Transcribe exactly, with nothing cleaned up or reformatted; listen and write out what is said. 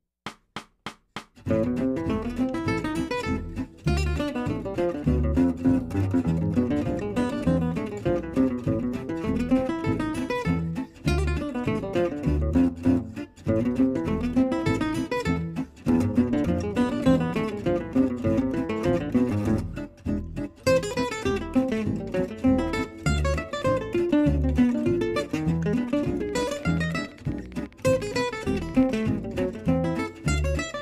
(no speech)